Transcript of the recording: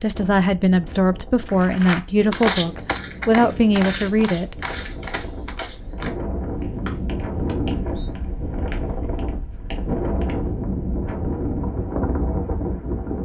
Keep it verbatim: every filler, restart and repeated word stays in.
just as I had been absorbed before in that beautiful book without being able to read it.